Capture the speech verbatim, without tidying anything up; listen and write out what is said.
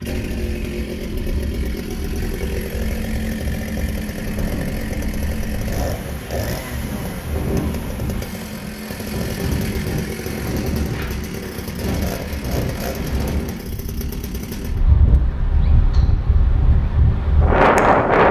(no speech)